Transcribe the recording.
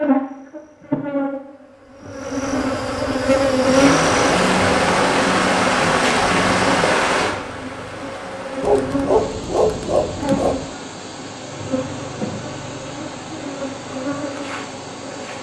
(no speech)